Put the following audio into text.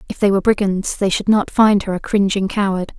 If they were brigands, they should not find her a cringing coward.